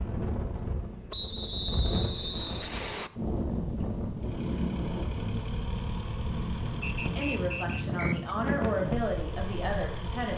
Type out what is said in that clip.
Any reflection on the honor or ability of the other competitor.